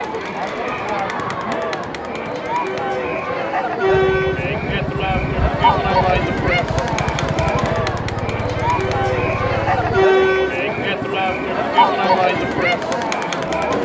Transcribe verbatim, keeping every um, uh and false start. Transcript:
Get loud, get loud, get loud,